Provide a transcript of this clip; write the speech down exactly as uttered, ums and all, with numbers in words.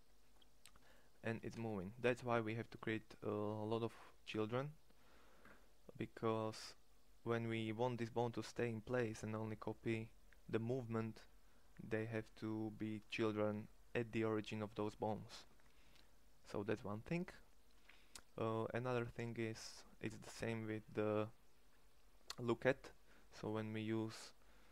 and it's moving. That's why we have to create a lot of children, because when we want this bone to stay in place and only copy the movement, they have to be children at the origin of those bones. So that's one thing. Uh, another thing is it's the same with the look at. So when we use